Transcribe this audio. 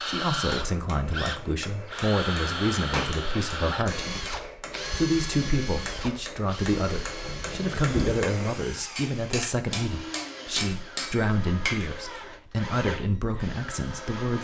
She also looks inclined to like Lucian more than was reasonable for the peace of her heart. So these two people, each drawn to the other, should have come together as lovers even at this second meeting. She drowned in tears, and uttered in broken accents the words